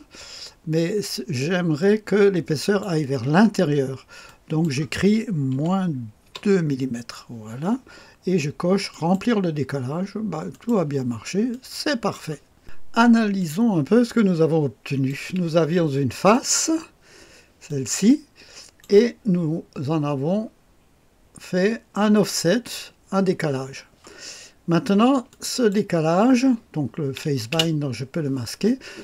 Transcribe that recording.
mais j'aimerais que l'épaisseur aille vers l'intérieur. Donc j'écris moins 2 mm. Voilà. Et je coche remplir le décalage. Tout a bien marché, c'est parfait. Analysons un peu ce que nous avons obtenu. Nous avions une face, celle-ci, et nous en avons fait un offset, un décalage. Maintenant, ce décalage, donc le face bind, je peux le masquer,